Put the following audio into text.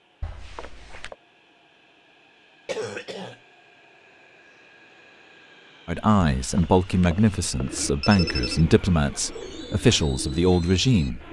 Eyes and bulky magnificence of bankers and diplomats, officials of the old regime,